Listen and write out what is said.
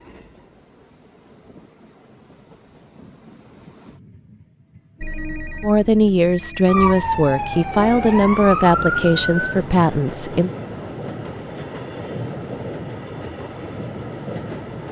More than a year's strenuous work, he filed a number of applications for patents in